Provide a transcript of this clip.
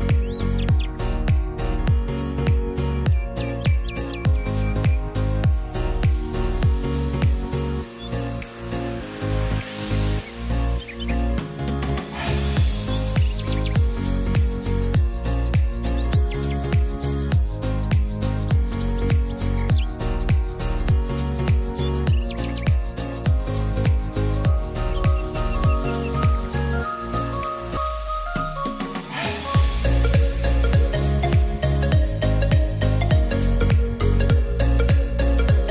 (no speech)